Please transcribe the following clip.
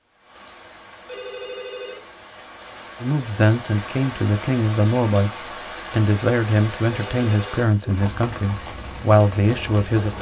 He moved thence, and came to the king of the Moabites, and desired him to entertain his parents in his country, while the issue of his affairs was yet uncertain.